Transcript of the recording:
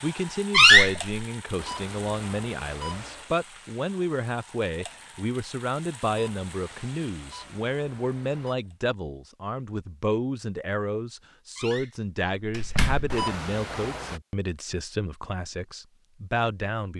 We continued voyaging and coasting along many islands, but when we were halfway, we were surrounded by a number of canoes, wherein were men like devils, armed with bows and arrows, swords and daggers, habited in mail coats, a limited system of classics, bowed down